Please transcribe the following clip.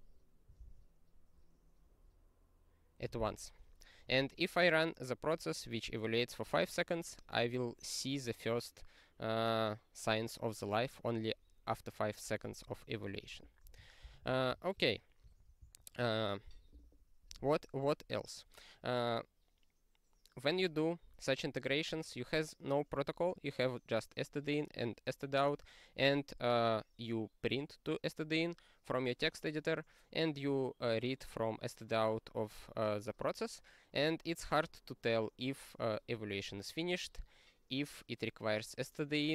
at once. And if I run the process which evaluates for 5 seconds, I will see the first signs of the life only after 5 seconds of evaluation. Okay. What else? When you do such integrations, you have no protocol. You have just stdin and stdout, and you print to stdin from your text editor, and you read from stdout of the process. And it's hard to tell if evaluation is finished, if it requires stdin,